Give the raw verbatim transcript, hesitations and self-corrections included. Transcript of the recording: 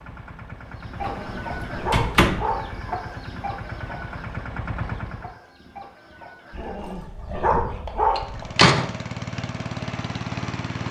(no speech)